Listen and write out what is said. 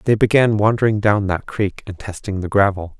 They began wandering down that creek and testing the gravel.